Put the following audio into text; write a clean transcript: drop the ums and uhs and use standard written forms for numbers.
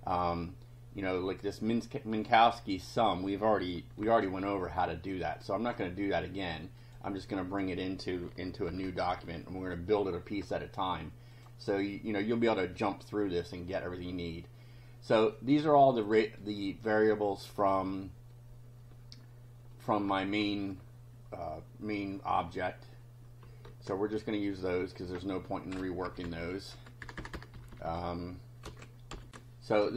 You know, like this Minkowski sum, we already went over how to do that, so I'm not going to do that again. I'm just going to bring it into a new document, and we're going to build it a piece at a time. So you know, you'll be able to jump through this and get everything you need. So these are all the variables from my main object. So we're just going to use those because there's no point in reworking those. So